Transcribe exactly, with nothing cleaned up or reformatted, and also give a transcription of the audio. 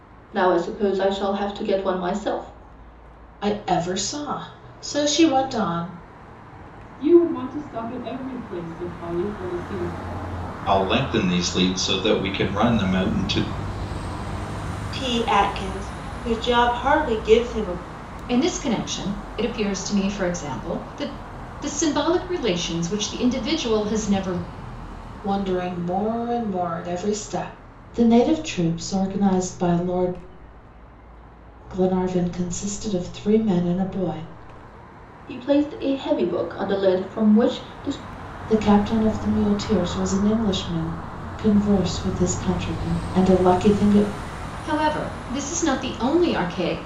Now I suppose I shall have to get one myself. I ever saw. So she went on. You would want to stop at every place in Holly for the season. I'll lengthen these leads so that we can run them out into... P. Atkins, whose job hardly gives him a... In this connection, it appears to me, for example, that the symbolic relations which the individual has never... Wondering more and more at every step. The native troops, organized by Lord Glenarvan, consisted of three men and a boy. He placed a heavy book on the lid from which the, the captain of the muleteers was an Englishman, conversed with his countrymen, and a lucky thing it... However, this is not the only archaic